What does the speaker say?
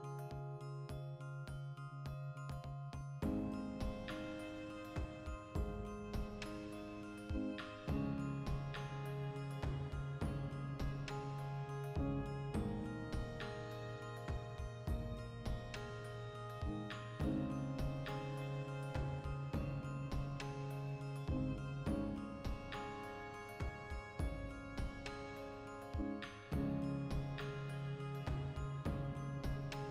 (no speech)